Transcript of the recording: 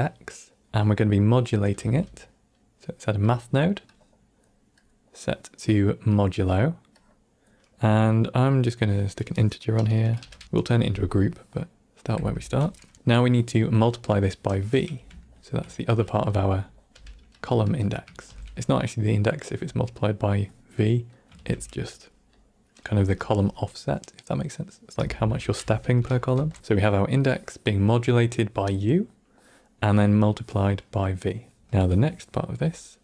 X, and we're going to be modulating it. So let's add a math node, set to modulo, and I'm just going to stick an integer on here. We'll turn it into a group, but start where we start. Now we need to multiply this by v, so that's the other part of our column index. It's not actually the index if it's multiplied by v, it's just kind of the column offset, if that makes sense. It's like how much you're stepping per column. So we have our index being modulated by u and then multiplied by v. Now the next part of this